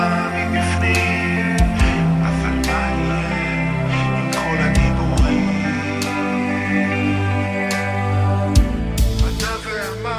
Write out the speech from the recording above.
(no speech)